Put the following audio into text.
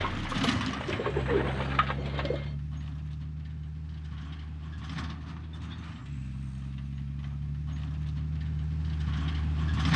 (no speech)